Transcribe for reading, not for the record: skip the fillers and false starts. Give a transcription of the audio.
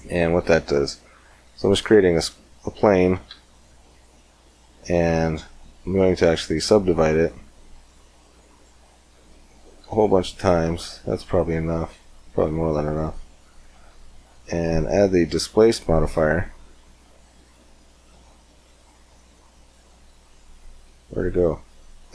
and what that does. So I'm just creating a plane, and I'm going to actually subdivide it a whole bunch of times. That's probably enough, probably more than enough. And add the displace modifier. Where'd it go?